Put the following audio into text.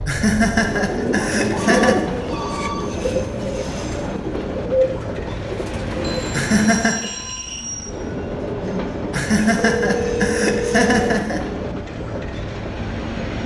(no speech)